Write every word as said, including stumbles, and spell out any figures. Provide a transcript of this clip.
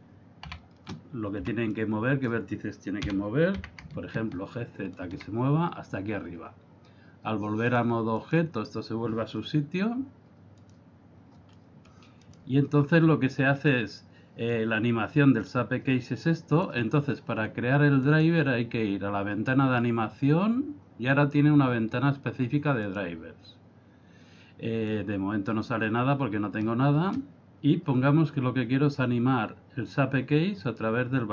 lo que tienen que mover, qué vértices tiene que mover. Por ejemplo, G Z que se mueva hasta aquí arriba. Al volver a modo objeto, esto se vuelve a su sitio. Y entonces lo que se hace es, eh, la animación del S A P Case es esto. Entonces para crear el driver hay que ir a la ventana de animación y ahora tiene una ventana específica de drivers. Eh, de momento no sale nada porque no tengo nada. Y pongamos que lo que quiero es animar el S A P Case a través del